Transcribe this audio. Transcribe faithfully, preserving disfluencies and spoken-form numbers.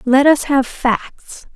Let us have facts.